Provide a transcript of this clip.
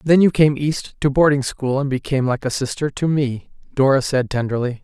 Then you came east to boarding school and became like a sister to me, Dora said tenderly.